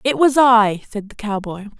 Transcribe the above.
"It was I," said the cowboy.